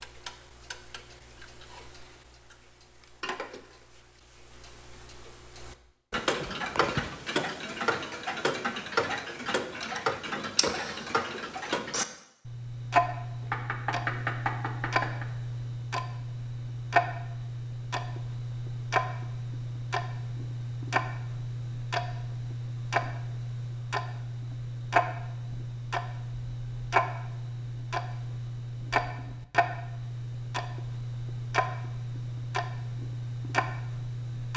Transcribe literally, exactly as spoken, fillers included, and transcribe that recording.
(no speech)